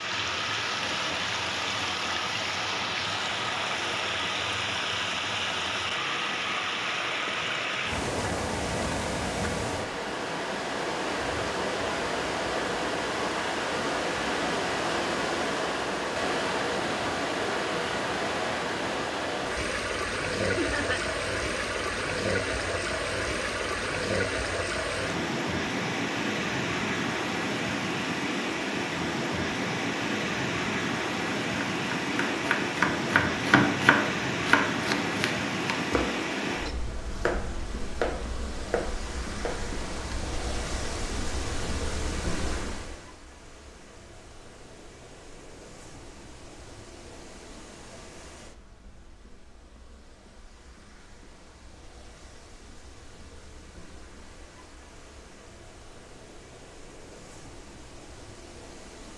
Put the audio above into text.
(no speech)